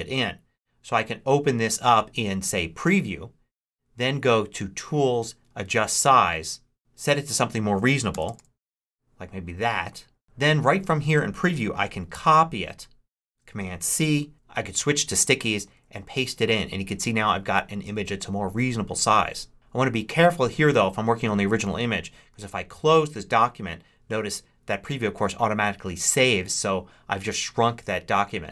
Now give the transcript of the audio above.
it in. So I can open this up in, say, Preview. Then go to Tools, Adjust Size. Set it to something more reasonable, like maybe that. Then right from here in Preview I can copy it. Command C. I could switch to Stickies and paste it in. And you can see now I've got an image that's a more reasonable size. I want to be careful here though if I'm working on the original image, because if I close this document, notice that Preview of course automatically saves, so I've just shrunk that document.